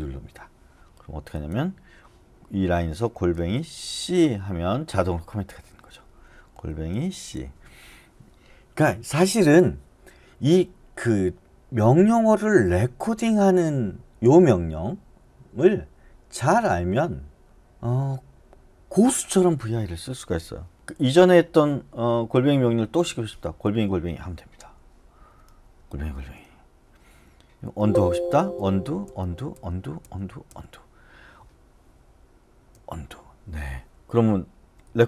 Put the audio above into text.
누릅니다. 그럼 어떻게 하냐면 이 라인에서 골뱅이 C 하면 자동으로 커멘트가 되는 거죠. 골뱅이 C. 그러니까 사실은 이 그 명령어를 레코딩하는 요 명령을 잘 알면 고수처럼 VI를 쓸 수가 있어요. 이전에 했던 골뱅이 명령을 또 시키고 싶다. 골뱅이 하면 됩니다. 골뱅이. 언두 하고 싶다. 언두. 네. 그러면